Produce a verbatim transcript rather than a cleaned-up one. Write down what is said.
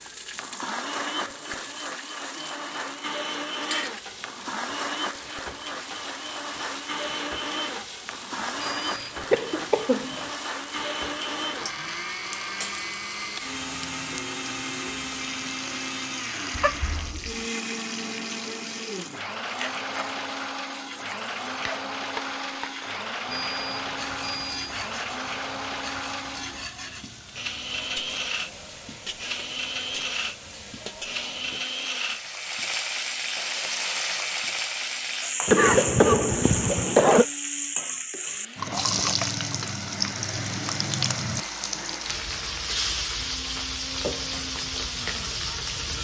(no speech)